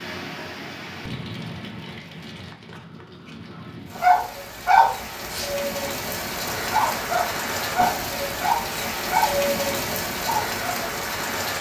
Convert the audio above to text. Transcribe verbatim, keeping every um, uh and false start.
(no speech)